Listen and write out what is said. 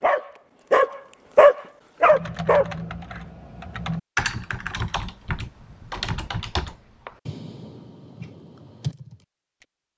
(no speech)